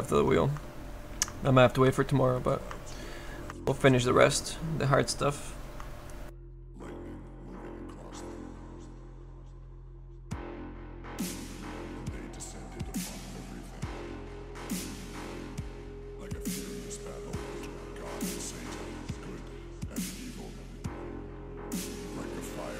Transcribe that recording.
after the wheel. I might have to wait for tomorrow, but we'll finish the rest, the hard stuff. Like a fire